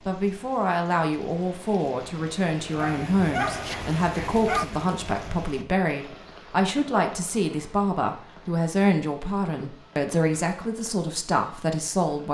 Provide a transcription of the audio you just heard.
But before I allow you all four to return to your own homes and have the corpse of the hunchback properly buried, I should like to see this barber who has earned your pardon. Birds are exactly the sort of stuff that is sold by